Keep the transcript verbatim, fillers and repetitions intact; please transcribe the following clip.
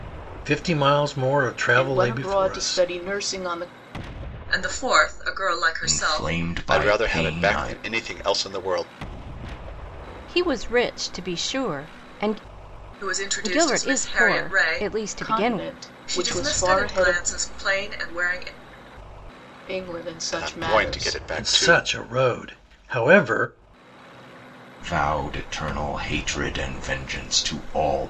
Fifty miles more of travel lay before abroad us. To study nursing on the... And the fourth, a girl like herself. Inflamed by I'd rather pain, have it back I... than anything else in the world. He was rich, to be sure, and who was introduced Gilbert as Miss is Harriet poor, Ray, at least to begin with. She which was far ahead of plain and wearing England in such matters. I'm going to get it back too. Such a road. However, vowed eternal hatred and vengeance to all